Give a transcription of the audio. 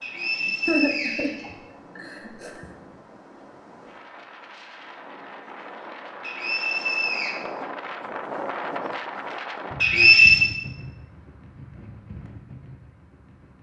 (no speech)